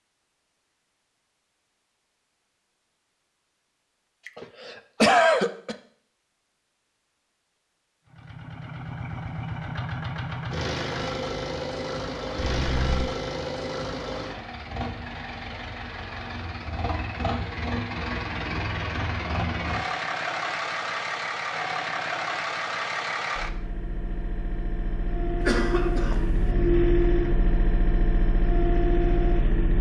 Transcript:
(no speech)